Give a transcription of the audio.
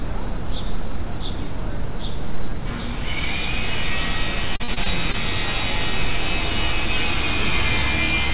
(no speech)